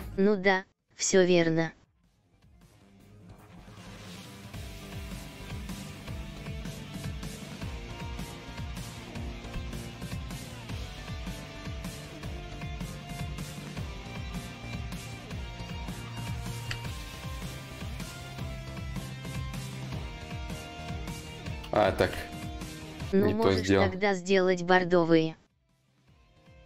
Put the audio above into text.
Ну да, все верно. А, так. Ну, можешь тогда сделать бордовые.